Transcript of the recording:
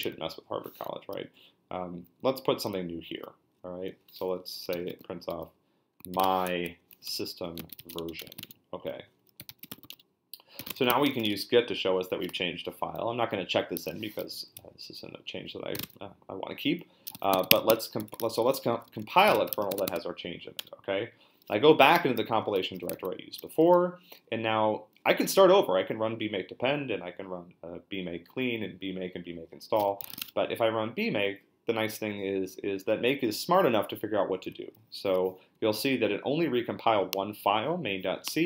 shouldn't mess with Harvard College, right? Let's put something new here, all right? So let's say it prints off my system version, okay? So now we can use get to show us that we've changed a file. I'm not going to check this in because this isn't a change that I want to keep. But let's compile a kernel that has our change in it, okay? I go back into the compilation directory I used before, and now I can start over. I can run bmake depend, and I can run bmake clean, and bmake install. But if I run bmake, the nice thing is that make is smart enough to figure out what to do. So you'll see that it only recompiled one file, main.c,